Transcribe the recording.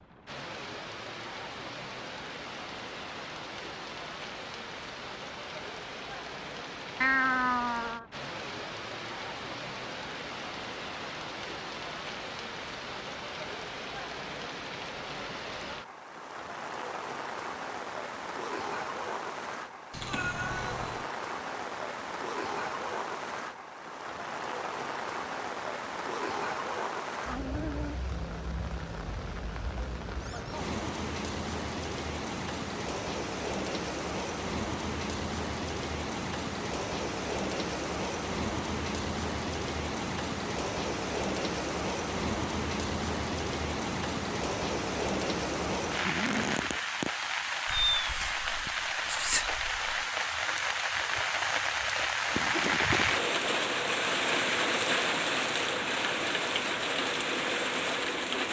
(no speech)